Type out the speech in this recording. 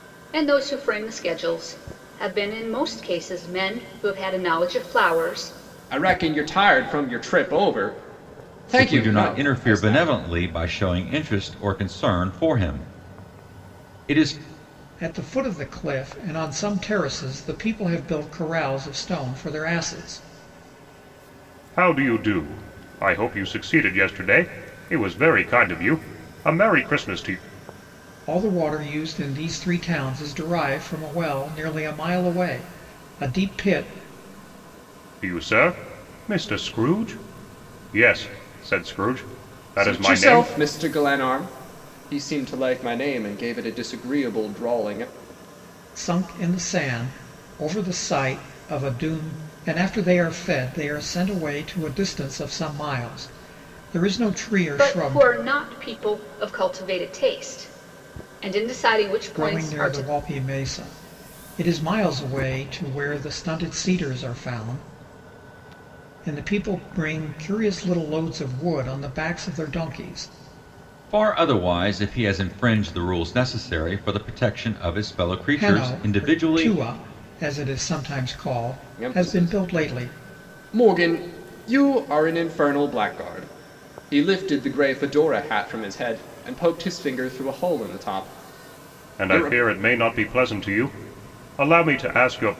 and those who frame the schedules have been in most cases men who have had a knowledge of flowers. I reckon you're tired from your trip over. Thank you. We do not interfere benevolently by showing interest or concern for him. It is at the foot of the cliff, and on some terraces, the people have built corrals of stone for their asses. How do you do? I hope you succeeded yesterday. It was very kind of you. A Merry Christmas to you. All the water used in these 3 towns is derived from a well nearly a mile away, a deep pit. You, sir? Mr. Scrooge? Yes, said Scrooge. That is my name. Suit yourself, Mr. Glenarm. He seemed to like my name and gave it a disagreeable drawling. Sunk in the sand over the site of a dune, and after they are fed, they are sent away to a distance of some miles. There is no tree or shrub. But who are not people of cultivated taste. And in deciding which points are to... the Walpi Mesa. It is miles away to where the stunted cedars are found, and the people bring curious little loads of wood on the backs of their donkeys. Far otherwise if he has infringed the rules necessary for the protection of his fellow creatures individually. Tua, as it is sometimes called, has been built lately. Morgan, you are an infernal blackguard. He lifted the grey fedora hat from his head and poked his finger through a hole in the top. And I fear it may not be pleasant to you. Allow me to ask your...